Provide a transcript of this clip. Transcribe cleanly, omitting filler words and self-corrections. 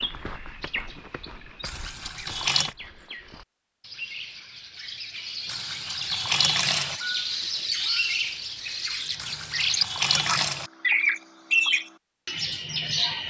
(no speech)